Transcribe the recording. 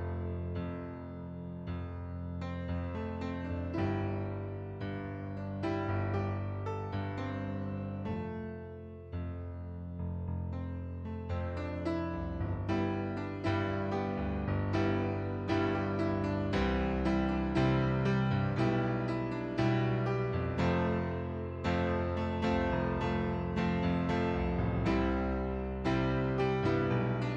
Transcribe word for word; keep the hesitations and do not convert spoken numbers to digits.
(no speech)